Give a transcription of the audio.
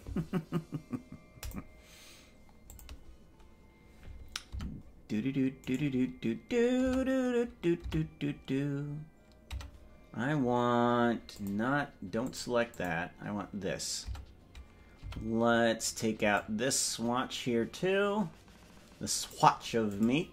I want don't select that. I want this. Let's take out this swatch here too. The swatch of meat.